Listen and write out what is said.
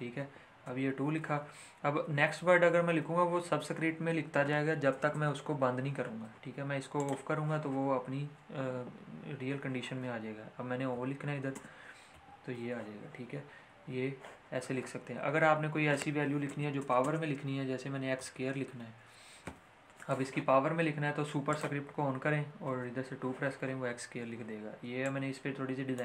ठीक है, अब ये 2 लिखा। अब नेक्स्ट वर्ड अगर मैं लिखूँगा वो सबस्क्रिप्ट में लिखता जाएगा जब तक मैं उसको बंद नहीं करूँगा, ठीक है। मैं इसको ऑफ करूँगा तो वो अपनी रियल कंडीशन में आ जाएगा। अब मैंने ओ लिखना है इधर तो ये आ जाएगा, ठीक है। ये ऐसे लिख सकते हैं। अगर आपने कोई ऐसी वैल्यू लिखनी है जो पावर में लिखनी है, जैसे मैंने x² लिखना है, अब इसकी पावर में लिखना है तो सुपरस्क्रिप्ट को ऑन करें और इधर से 2 प्रेस करें, वो x² लिख देगा। ये मैंने इस पर थोड़ी सी डिज़ाइन